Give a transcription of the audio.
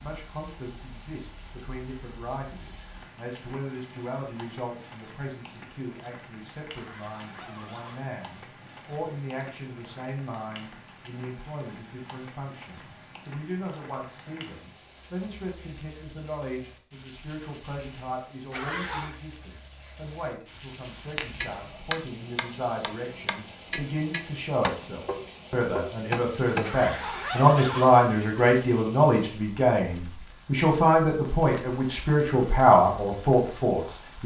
Much conflict exists between different writers as to whether this duality results from the presence of two actually separate minds in the one man, or in the action of the same mind in the employment of different functions. If we do not at once see them, let us rest content with the knowledge that the spiritual prototype is already in existence, and wait till some circumstance pointing in the desired direction begins to show itself further and ever further back. And on this line there is a great deal of knowledge to be gained. We shall find that the point at which spiritual power or thought force